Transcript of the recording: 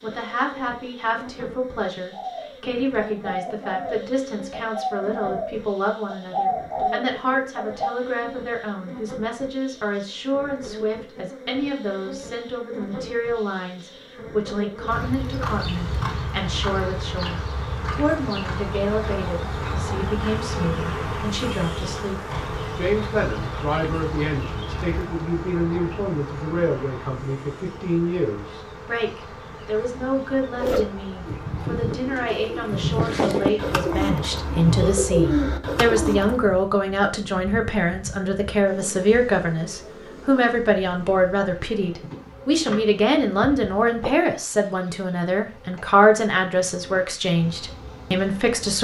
With a half-happy, half-tearful pleasure, Katie recognized the fact that distance counts for little if people love one another, and that hearts have a telegraph of their own whose messages are as sure and swift as any of those sent over the material lines which link continent to continent and shore with shore. Toward morning the gale abated, the sea became smoother, and she dropped asleep. James Lennon, driver of the engine, stated that you've been in the employment of the railway company for 15 years. Break. There was no good left in me, for the dinner I ate on the shore so late was vanished into the sea. There was the young girl going out to join her parents under the care of a severe governess, whom everybody on board rather pitied. "We shall meet again in London or in Paris," said one to another, and cards and addresses were exchanged. And fixed a